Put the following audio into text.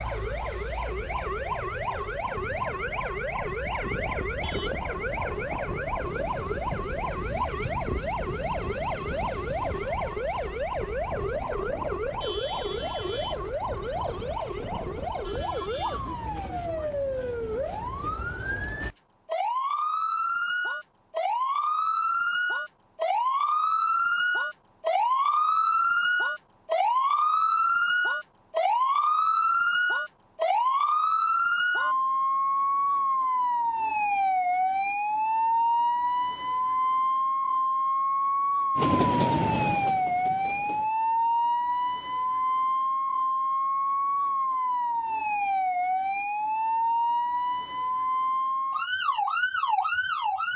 (no speech)